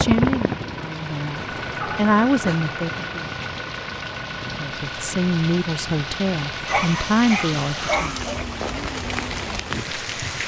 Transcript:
Jimmy, and I was in the thick of it. With St. Needles Hotel and Pineville at the time.